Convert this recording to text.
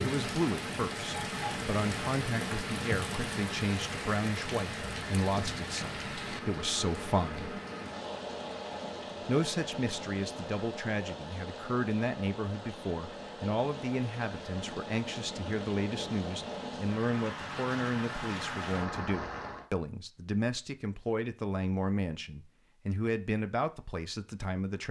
It was blue at first, but on contact with the air quickly changed to brownish-white and lost itself. It was so fine. No such mystery as the double tragedy had occurred in that neighborhood before, and all of the inhabitants were anxious to hear the latest news and learn what the coroner and the police were going to do. Billings, the domestic employed at the Langmore mansion, and who had been about the place at the time of the tragedy,